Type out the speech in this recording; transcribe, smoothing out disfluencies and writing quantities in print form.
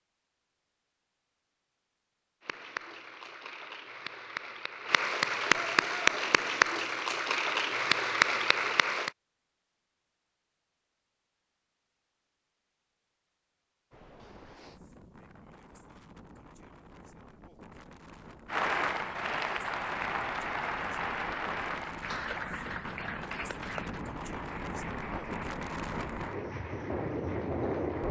(no speech)